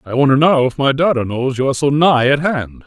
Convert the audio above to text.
I wonder now if my daughter knows you are so nigh at hand.